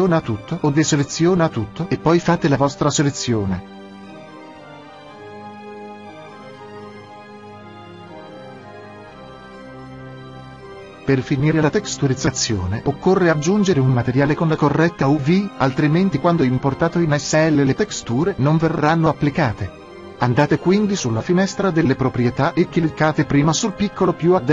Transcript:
tutto o deseleziona tutto e poi fate la vostra selezione. Per finire la texturizzazione occorre aggiungere un materiale con la corretta UV, altrimenti quando importato in SL le texture non verranno applicate. Andate quindi sulla finestra delle proprietà e cliccate prima sul piccolo più a destra